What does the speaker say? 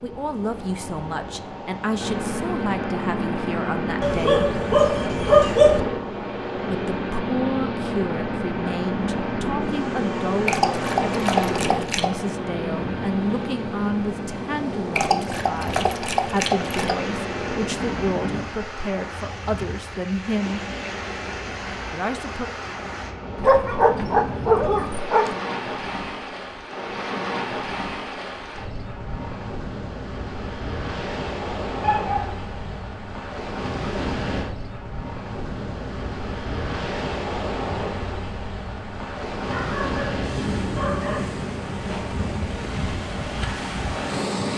We all love you so much, and I should so like to have you here on that day. But the poor curate remained, talking a dull talk every night with Mrs. Dale, and looking on with tantalized eyes at the joys which the world had prepared for others than him. But I suppose...